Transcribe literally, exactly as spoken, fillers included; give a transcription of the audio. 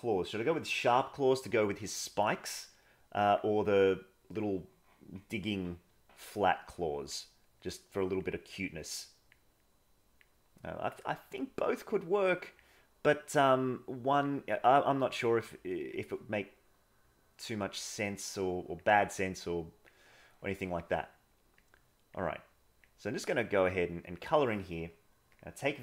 claws. Should I go with sharp claws to go with his spikes, uh, or the little digging flat claws, just for a little bit of cuteness? Uh, I, th I think both could work, but um, one, I I'm not sure if if it would make too much sense or, or bad sense or, or anything like that. All right, so I'm just going to go ahead and, and color in here. Now take